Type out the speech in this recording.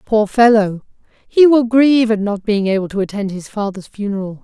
Poor fellow! He will grieve at not being able to attend his father's funeral.